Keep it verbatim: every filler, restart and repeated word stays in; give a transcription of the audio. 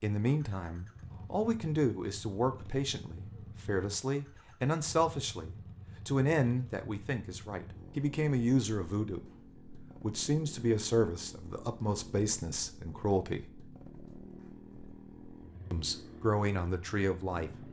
In the meantime, all we can do is to work patiently, fearlessly, and unselfishly to an end that we think is right. He became a user of voodoo, which seems to be a service of the utmost baseness and cruelty. Growing on the tree of life